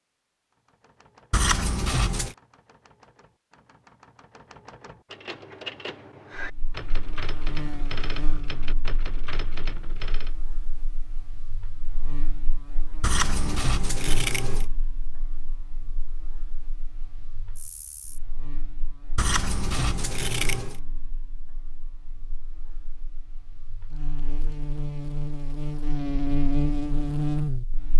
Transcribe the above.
(no speech)